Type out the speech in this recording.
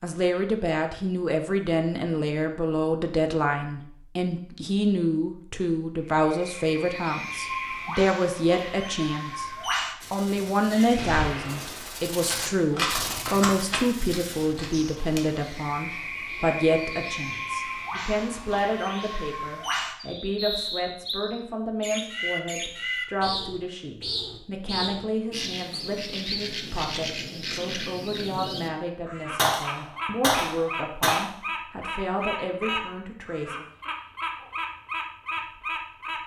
As Larry the Bat, he knew every den and lair below the dead line, and he knew, too, the Bowser's favorite house. There was yet a chance. Only 1 in 1,000. It was true, almost too pitiful to be depended upon, but yet a chance. The pen splattered on the paper. A bead of sweat spurting from the man's forehead dropped through the sheet. Mechanically, his hand slipped into his pocket and closed over the automatic that necessary. More to work upon had failed at every turn to trace it.